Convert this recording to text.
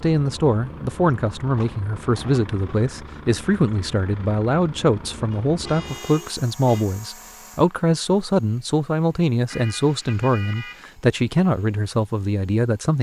Day in the store, the foreign customer making her first visit to the place is frequently started by loud shouts from the whole staff of clerks and small boys. Outcries so sudden, so simultaneous, and so stentorian that she cannot rid herself of the idea that something